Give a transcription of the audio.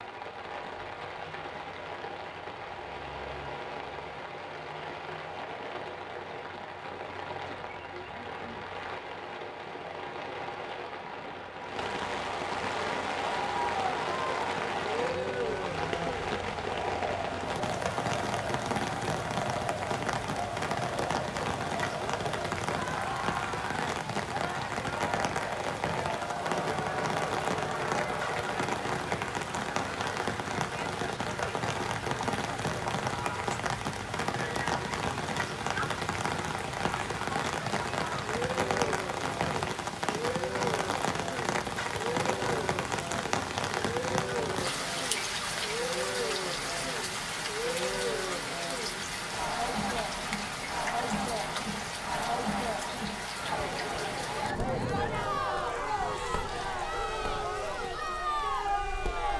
(no speech)